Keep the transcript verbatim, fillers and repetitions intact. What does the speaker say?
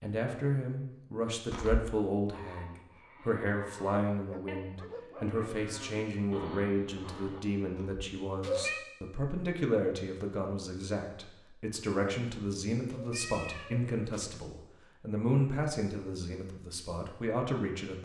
and after him rushed the dreadful old hag, her hair flying in the wind, and her face changing with rage into the demon that she was. The perpendicularity of the gun was exact, its direction to the zenith of the spot incontestable, and the moon passing to the zenith of the spot, we ought to reach it at